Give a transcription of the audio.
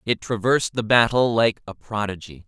It traversed the battle like a prodigy,